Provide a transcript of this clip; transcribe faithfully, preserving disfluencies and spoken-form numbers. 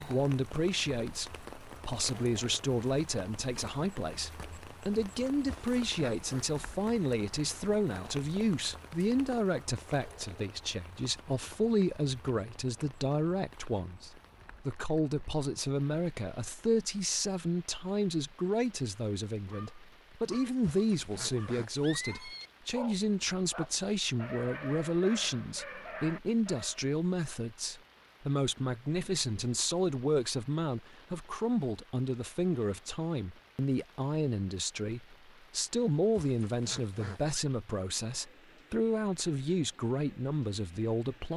One depreciates, possibly is restored later and takes a high place, and again depreciates until finally it is thrown out of use. The indirect effects of these changes are fully as great as the direct ones. The coal deposits of America are thirty-seven times as great as those of England, but even these will soon be exhausted. Changes in transportation were revolutions in industrial methods. The most magnificent and solid works of man have crumbled under the finger of time. In the iron industry, still more the invention of the Bessemer process threw out of use great numbers of the older plants.